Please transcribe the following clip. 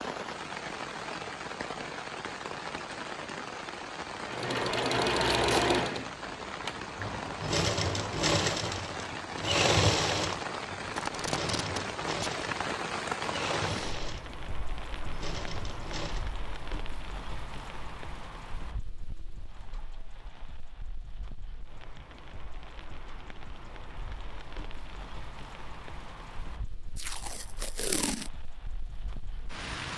(no speech)